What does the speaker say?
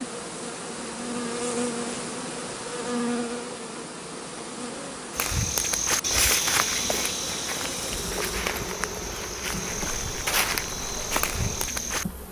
(no speech)